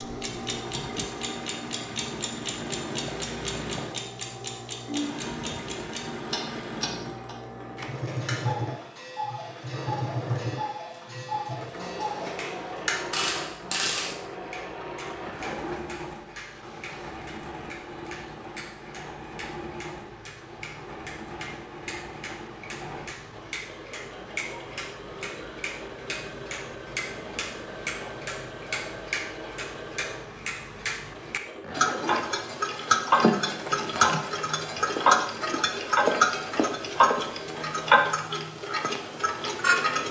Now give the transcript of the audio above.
(no speech)